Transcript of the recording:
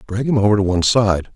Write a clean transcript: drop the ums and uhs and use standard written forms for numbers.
Drag him over to one side.